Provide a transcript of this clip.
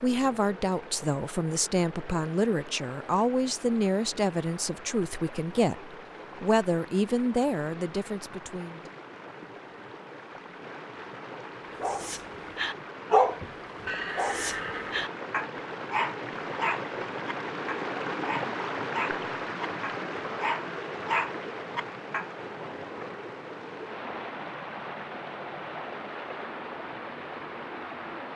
We have our doubts, though, from the stamp upon literature, always the nearest evidence of truth we can get, whether, even there, the difference between...